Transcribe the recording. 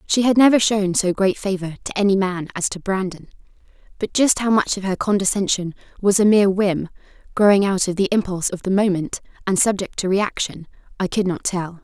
She had never shown so great favour to any man as to Brandon, but just how much of her condescension was a mere whim, growing out of the impulse of the moment and subject to reaction, I could not tell.